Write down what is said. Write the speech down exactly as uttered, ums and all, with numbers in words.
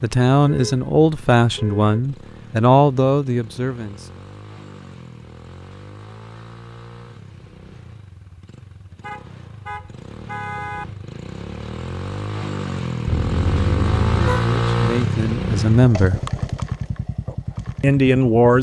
The town is an old-fashioned one, and although the observance Nathan is a member. Indian Wars